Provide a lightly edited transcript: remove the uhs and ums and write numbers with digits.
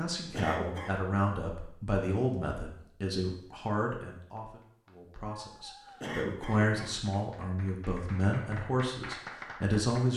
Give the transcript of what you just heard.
Passing cattle at a roundup by the old method is a hard and often cruel process that requires a small army of both men and horses and is always